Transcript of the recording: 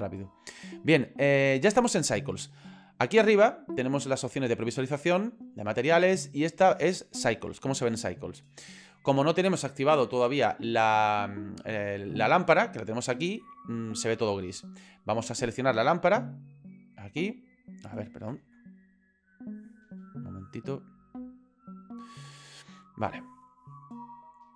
rápido. Bien, ya estamos en Cycles. Aquí arriba tenemos las opciones de previsualización, de materiales, y esta es Cycles. ¿Cómo se ven en Cycles? Como no tenemos activado todavía la lámpara, que la tenemos aquí, se ve todo gris. Vamos a seleccionar la lámpara. Aquí. A ver, perdón. Un momentito. Vale.